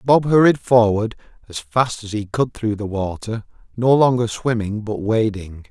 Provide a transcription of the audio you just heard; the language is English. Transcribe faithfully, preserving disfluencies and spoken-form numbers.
Bob hurried forward as fast as he could through the water, no longer swimming but wading.